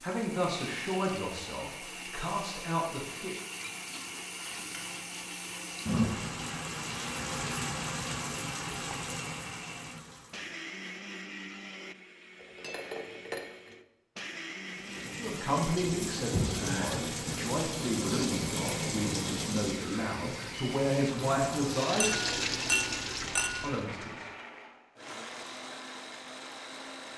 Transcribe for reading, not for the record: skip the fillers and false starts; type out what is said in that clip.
Having thus assured yourself, cast out the fear. Your company makes sense tomorrow. Joyfully believing God, reading his note aloud to where his wife resides. Follow me.